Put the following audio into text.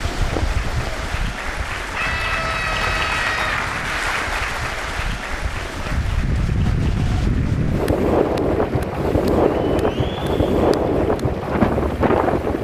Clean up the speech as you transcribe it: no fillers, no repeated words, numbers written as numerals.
(no speech)